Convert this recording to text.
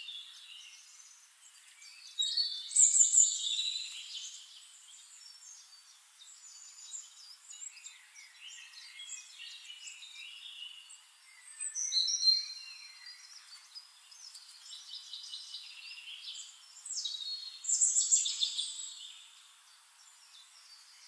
(no speech)